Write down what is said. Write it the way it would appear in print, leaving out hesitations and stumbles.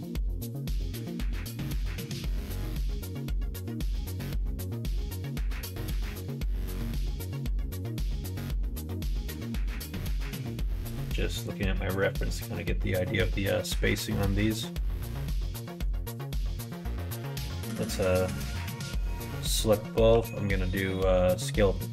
Just looking at my reference to kind of get the idea of the spacing on these. Let's select both. I'm going to do scale